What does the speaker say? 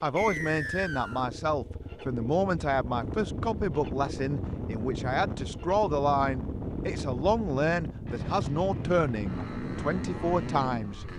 I've always maintained that myself, from the moment I had my first copybook lesson in which I had to scroll the line, "It's a long lane that has no turning," 24 times.